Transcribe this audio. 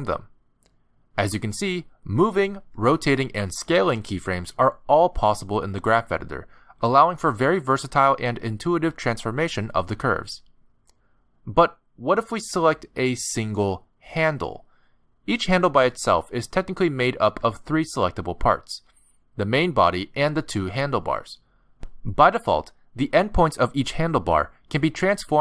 them. As you can see, moving, rotating, and scaling keyframes are all possible in the graph editor, allowing for very versatile and intuitive transformation of the curves. But what if we select a single handle? Each handle by itself is technically made up of 3 selectable parts: the main body and the 2 handlebars. By default, the endpoints of each handlebar can be transformed